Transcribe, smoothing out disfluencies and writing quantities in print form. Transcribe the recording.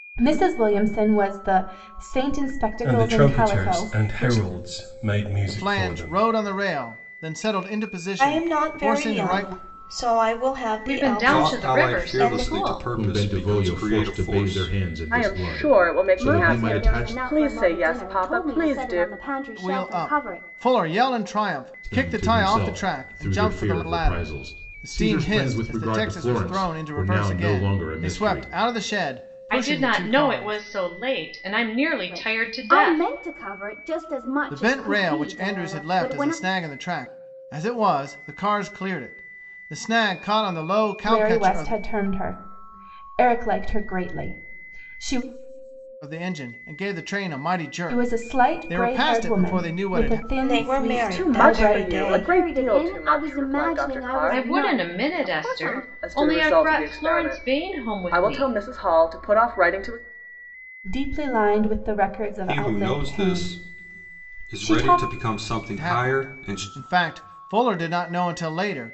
Mrs. Williamson was the saint in spectacles and calico. And heralds made music Flange for them. Rode on the rail, then settled into position. I am not very young, so I will have the been down to the rivers and the pool. I am sure it will make me happy. Please say yes, Papa. Please do. Wheel up. Fuller yelled in triumph, kicked the tie off the track, and jumped for the ladder. The steam hissed as the Texas was thrown into reverse again. They swept out of the shed. I did not know it was so late, and I'm nearly tired to death. I meant to cover it just as much. The bent rail which Andrews had left as a snag in the track. As it was, the cars cleared it. The snag caught on the low cowcatcher. Mary West had termed her. Eric liked her greatly. She of the engine and gave the train a mighty jerk. It was a slight, gray-haired woman before they knew what had happened. They were married. Too much every day. A great deal too much. I was imagining I would in a minute, Esther. Only I brought Florence Vane home with me. I will tell Mrs. Hall to put off writing to. Deeply lined with the records of outlived pain. He who knows this is ready to become something higher. In fact, Fuller did not know until later